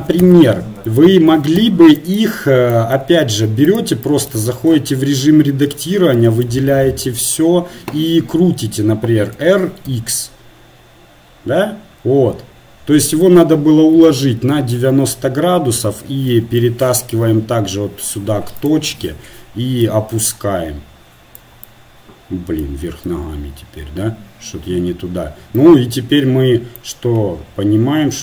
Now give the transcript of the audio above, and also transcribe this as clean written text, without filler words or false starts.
Например, вы могли бы их, опять же, берете, просто заходите в режим редактирования, выделяете все и крутите, например, RX. Да? Вот. То есть его надо было уложить на 90 градусов и перетаскиваем также вот сюда к точке и опускаем. Блин, вверх ногами теперь, да? Что-то я не туда. Ну и теперь мы что понимаем,